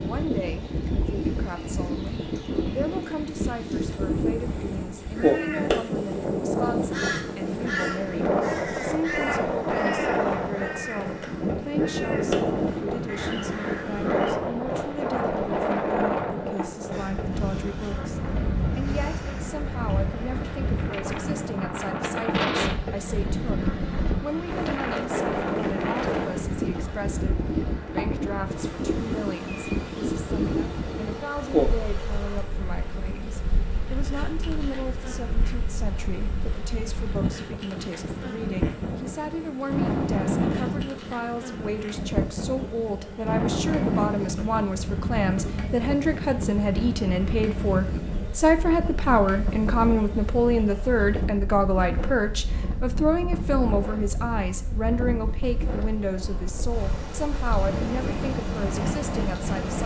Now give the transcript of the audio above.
One day, concluded Kraft solemnly, there will come to Cyphers for a plate of beans, and we know lumbermen from Wisconsin, and we will marry her. The same principle applies to vinegar itself. Plain shelves of food editions and packers are more truly different from ornate bookcases lined with tawdry books. And yet, somehow, I could never think of her as existing outside of Cyphers. I say took. When we had money, Cypher wanted off of us, as he expressed it. Bank drafts for $2 million. This is something, and $1,000 a day piling up for my claims. It was not until the middle of the 17th century that the taste for books became a taste for reading. He sat at a worm-eaten desk covered with files of waiters' checks so old that I was sure the bottomest one was for clams that Hendrik Hudson had eaten and paid for. Cypher had the power, in common with Napoleon III and the goggle-eyed Perch, of throwing a film over his eyes, rendering opaque the windows of his soul. Somehow I could never think of her as existing outside the